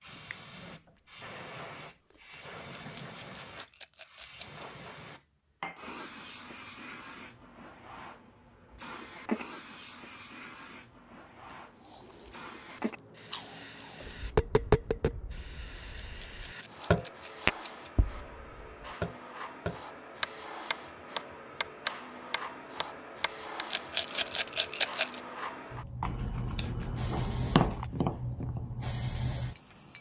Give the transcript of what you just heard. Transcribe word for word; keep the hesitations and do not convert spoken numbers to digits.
(no speech)